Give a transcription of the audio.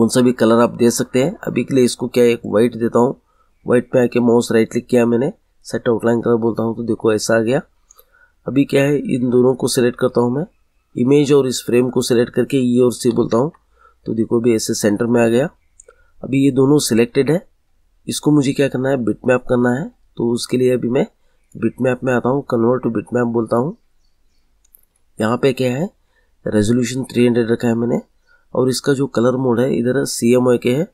उन सभी कलर आप दे सकते हैं। अभी के लिए इसको क्या एक व्हाइट देता हूँ। व्हाइट पे आके माउस राइट क्लिक किया मैंने, सेट आउटलाइन कलर बोलता हूँ तो देखो ऐसा आ गया। अभी क्या है, इन दोनों को सिलेक्ट करता हूँ मैं, इमेज और इस फ्रेम को सिलेक्ट करके ई और सी बोलता हूँ तो देखो भी ऐसे सेंटर में आ गया। अभी ये दोनों सिलेक्टेड है, इसको मुझे क्या करना है, बिटमैप करना है। तो उसके लिए अभी मैं बिटमैप में आता हूँ, कन्वर्ट टू बिटमैप बोलता हूँ। यहाँ पे क्या है, रेजोल्यूशन 300 रखा है मैंने और इसका जो कलर मोड है इधर CMYK है